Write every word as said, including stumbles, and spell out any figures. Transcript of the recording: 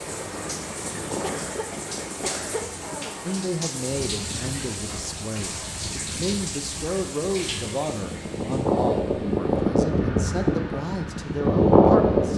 When they had made and handled the display, they bestrode robes of honor on all who were present and sent the brides to their own apartments.